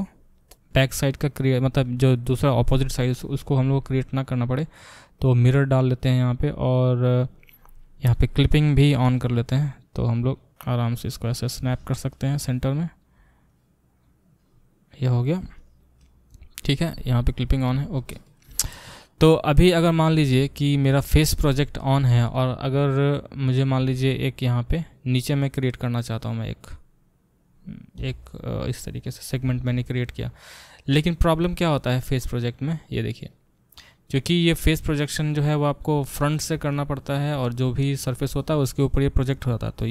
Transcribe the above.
Back side का create, मतलब जो दूसरा ऑपोजिट साइड उसको हम लोग क्रिएट ना करना पड़े, तो मिरर डाल लेते हैं यहाँ पे, और यहाँ पे क्लिपिंग भी ऑन कर लेते हैं, तो हम लोग आराम से इसको ऐसे स्नैप कर सकते हैं सेंटर में। यह हो गया, ठीक है, यहाँ पे क्लिपिंग ऑन है। ओके, तो अभी अगर मान लीजिए कि मेरा फेस प्रोजेक्ट ऑन है, और अगर मुझे मान लीजिए एक यहाँ पे नीचे में क्रिएट करना चाहता हूँ मैं एक इस तरीके से सेगमेंट मैंने क्रिएट किया, लेकिन प्रॉब्लम क्या होता है फेस प्रोजेक्ट में, ये देखिए, क्योंकि ये फेस प्रोजेक्शन जो है वो आपको फ्रंट से करना पड़ता है, और जो भी सरफेस होता है उसके ऊपर ये प्रोजेक्ट होता है, तो